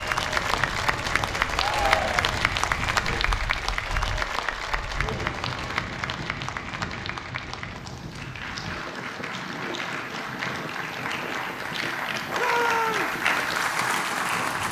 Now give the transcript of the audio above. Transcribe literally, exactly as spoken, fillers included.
(no speech)